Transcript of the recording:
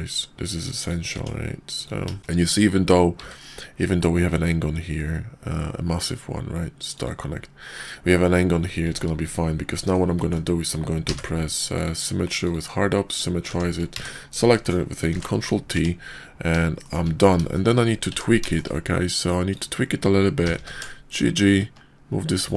This is essential, right? So, and you see, even though we have an Engon here, a massive one, right? Star Connect. We have an Engon here, it's gonna be fine, because now what I'm gonna do is I'm going to press symmetry with hard up, symmetrize it, select everything, Control T, and I'm done. And then I need to tweak it, okay? So I need to tweak it a little bit. GG, move this one.